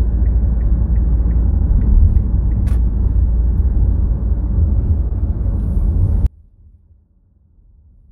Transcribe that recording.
(no speech)